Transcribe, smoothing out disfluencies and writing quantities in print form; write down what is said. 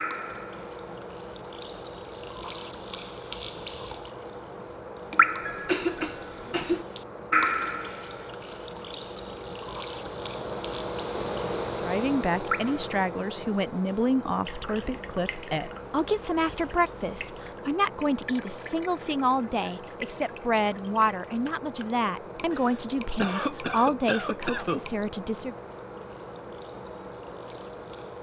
Driving back any stragglers who went nibbling off toward the cliff edge. I'll get some after breakfast. I'm not going to eat a single thing all day, except bread, water, and not much of that. I'm going to do penance all day for coaxing Sarah to disagree.